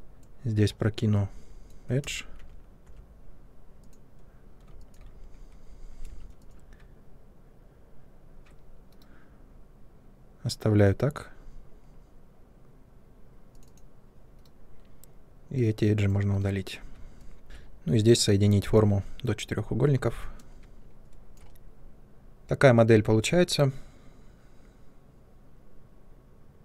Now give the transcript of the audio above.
Здесь прокину Edge. Оставляю так. И эти эджи можно удалить. Ну и здесь соединить форму до четырехугольников. Такая модель получается.